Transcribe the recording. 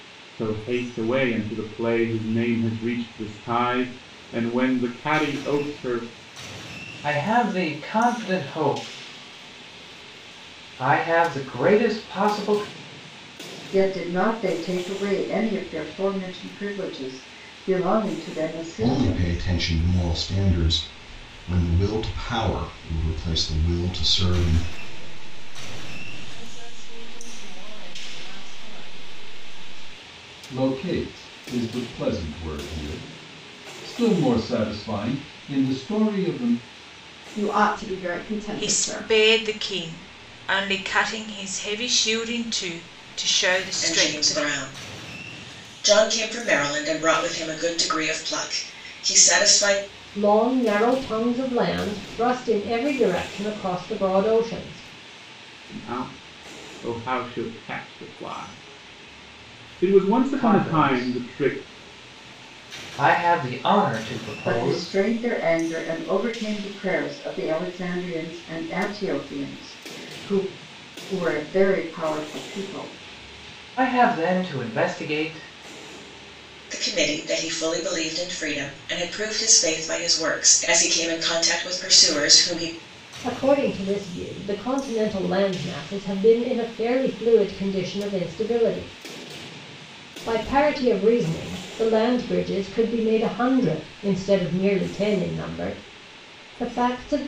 So haste away unto the play whose name has reached the skies, and when the caddy opes her, I have the confident hope. I have the greatest possible... Yet did not they take away any of their aforementioned privileges belonging to them as citizens. Only pay attention to moral standards when the will to power will replace the will to serve. Locate is the pleasant word here. Still more satisfying in the story of them. You ought to be very contented, He spared the king, only cutting his heavy shield in two to show the strength. And James Brown. John came from Maryland and brought with him a good degree of pluck. He satisfied long, narrow tongues of land thrust in every direction across the broad oceans. Now, oh, how she'll catch the fly. It was once upon a time the trick. I have the honor to propose. But restrained their anger and overcame the prayers of the Alexandrians and Antiochians, who were a very powerful people. I have then to investigate the committee that he fully believed in freedom and had proved his faith by his works as he came in contact with pursuers whom he... According to this view, the continental land masses have been in a fairly fluid condition of instability. By parity of reasoning, the land bridges could be made 100 instead of merely 10 in number. The facts of